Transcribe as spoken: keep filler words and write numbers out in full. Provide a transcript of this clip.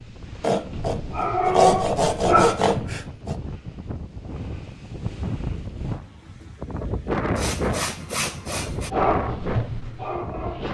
(no speech)